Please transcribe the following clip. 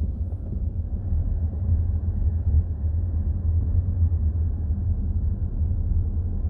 (no speech)